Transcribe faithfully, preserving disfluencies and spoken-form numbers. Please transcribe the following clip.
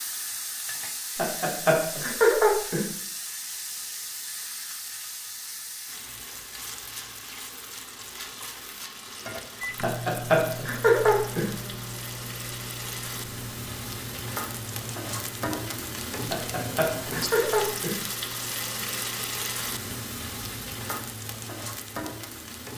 (no speech)